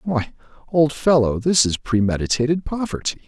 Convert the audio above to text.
Why, old fellow, this is premeditated poverty.